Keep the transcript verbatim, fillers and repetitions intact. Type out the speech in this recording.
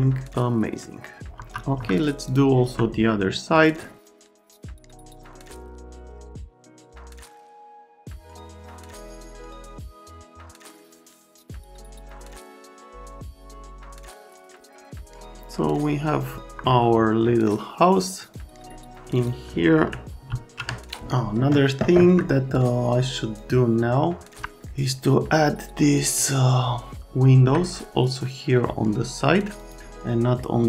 Amazing. Okay, let's do also the other side. So we have our little house in here. Oh, another thing that uh, I should do now is to add these uh, windows also here on the side and not on